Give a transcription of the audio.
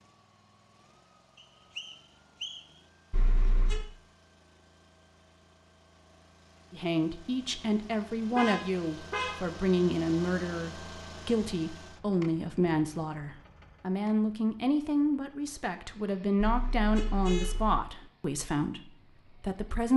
Hanged each and every one of you for bringing in a murderer guilty only of manslaughter. A man looking anything but respect would have been knocked down on the spot. Always found that the presence